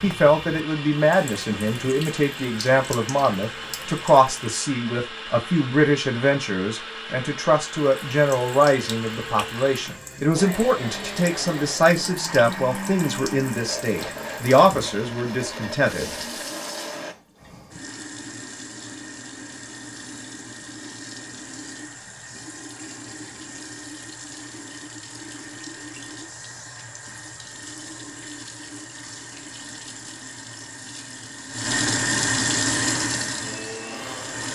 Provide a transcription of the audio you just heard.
He felt that it would be madness in him to imitate the example of Monmouth, to cross the sea with a few British adventurers, and to trust to a general rising of the population. It was important to take some decisive step while things were in this state. The officers were discontented.